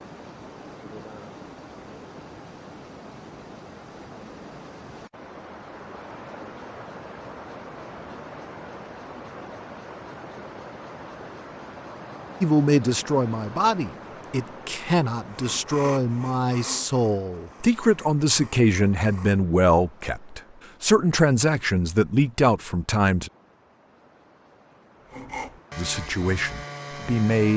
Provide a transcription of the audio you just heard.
Evil may destroy my body. It cannot destroy my soul. Secret on this occasion had been well kept. Certain transactions that leaked out from time to the situation be made